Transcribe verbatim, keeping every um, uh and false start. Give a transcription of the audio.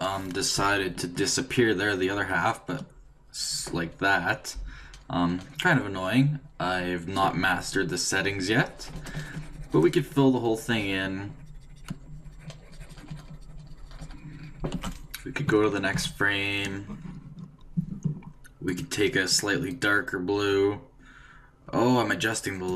um, decided to disappear there, the other half, but like that. Um, kind of annoying. I've not mastered the settings yet, but we could fill the whole thing in. We could go to the next frame. We could take a slightly darker blue. Oh, I'm adjusting the